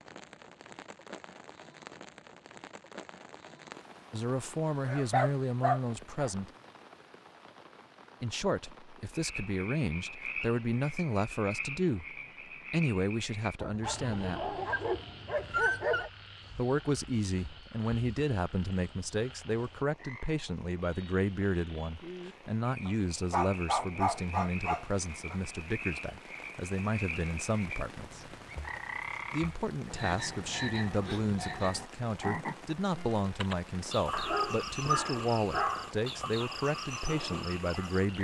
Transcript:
As a reformer, he is merely among those present. In short, if this could be arranged, there would be nothing left for us to do. Anyway, we should have to understand that. The work was easy, and when he did happen to make mistakes, they were corrected patiently by the gray-bearded one, and not used as levers for boosting him into the presence of Mr. Bickersdyke, as they might have been in some departments. The important task of shooting doubloons across the counter did not belong to Mike himself, but to Mr. Waller. Mistakes, they were corrected patiently by the gray-bearded